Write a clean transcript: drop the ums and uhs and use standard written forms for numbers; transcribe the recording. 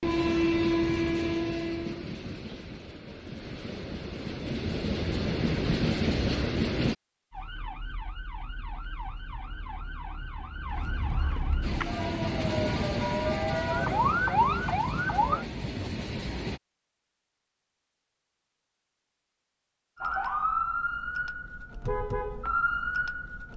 (no speech)